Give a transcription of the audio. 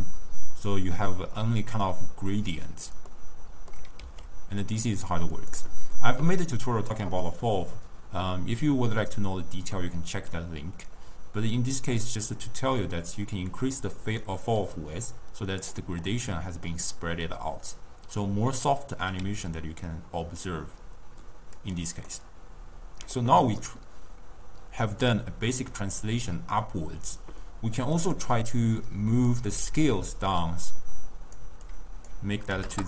So you have only kind of gradient. And this is how it works. I've made a tutorial talking about the FOV. If you would like to know the detail, you can check that link. But in this case, just to tell you that you can increase the FOV width so that the gradation has been spread out. So more soft animation that you can observe in this case. So now we have done a basic translation upwards. We can also try to move the scales down, make that to